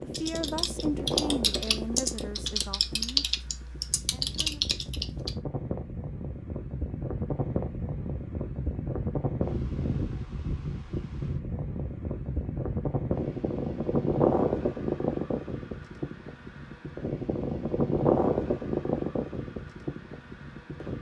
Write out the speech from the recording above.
Fear thus entertained of alien visitors is often used.